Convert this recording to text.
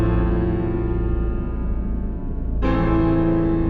(no speech)